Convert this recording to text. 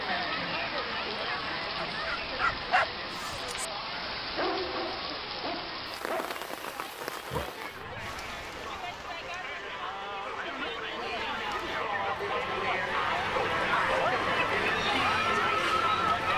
(no speech)